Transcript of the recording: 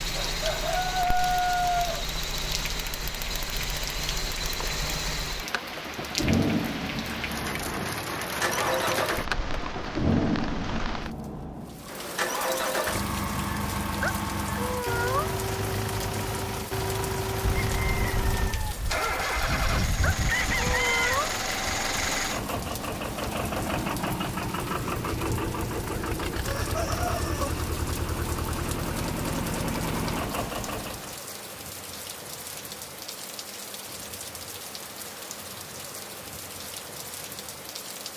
(no speech)